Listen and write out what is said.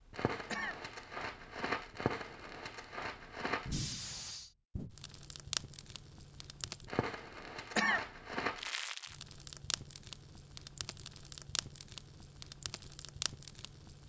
(no speech)